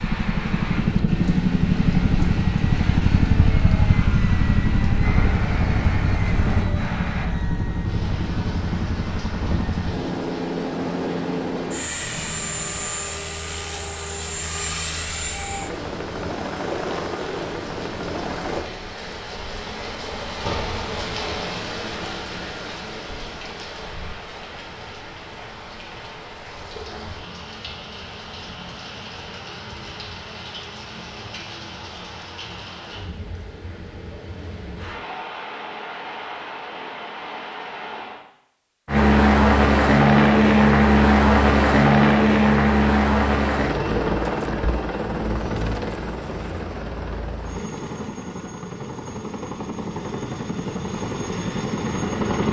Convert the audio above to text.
(no speech)